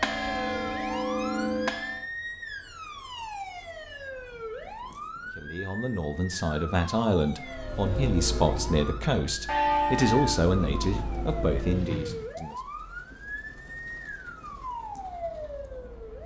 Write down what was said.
On the northern side of that island, on hilly spots near the coast. It is also a native of both Indies.